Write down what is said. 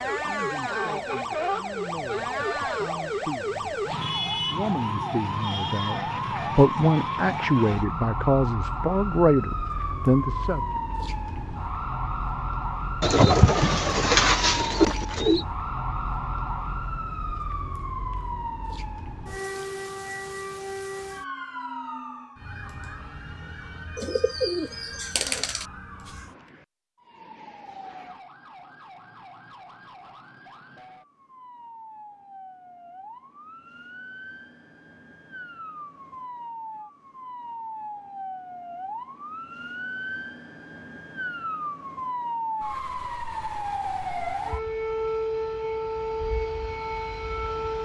Woman speeding, no doubt, but one actuated by causes far greater than the subject.